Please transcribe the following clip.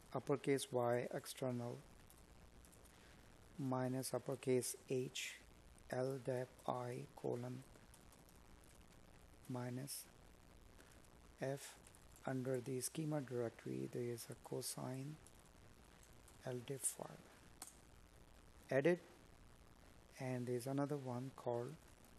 uppercase Y external minus uppercase H LDEP I colon minus F. Under the schema directory there is a cosine LDIF file. Edit, and there is another one called